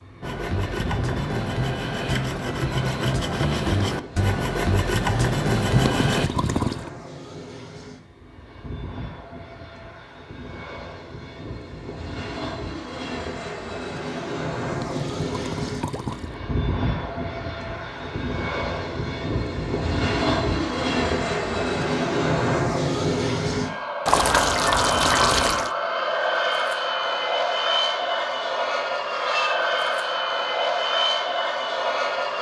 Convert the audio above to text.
(no speech)